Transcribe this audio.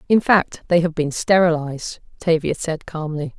In fact, they have been sterilised, Tavia said calmly.